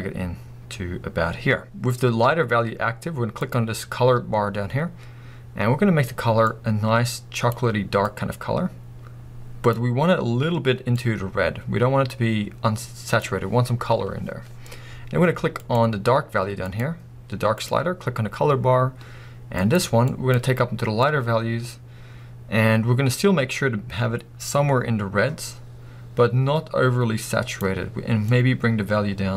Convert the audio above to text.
it in to about here. With the lighter value active, we're going to click on this color bar down here, and we're going to make the color a nice chocolatey dark kind of color, but we want it a little bit into the red. We don't want it to be unsaturated. We want some color in there. And we're going to click on the dark value down here, the dark slider, click on the color bar, and this one we're going to take up into the lighter values, and we're going to still make sure to have it somewhere in the reds, but not overly saturated, and maybe bring the value down